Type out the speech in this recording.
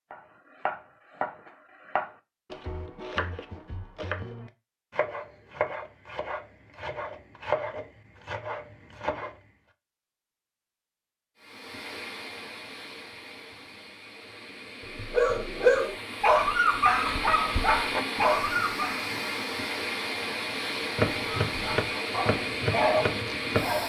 (no speech)